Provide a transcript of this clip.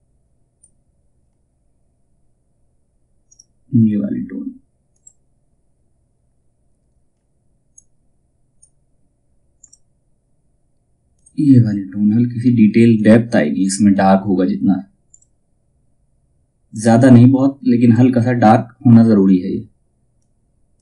ये वाली टोन। ये वाली टोन हल्की सी डिटेल डेप्थ आएगी इसमें, डार्क होगा जितना, ज्यादा नहीं बहुत, लेकिन हल्का सा डार्क होना जरूरी है ये।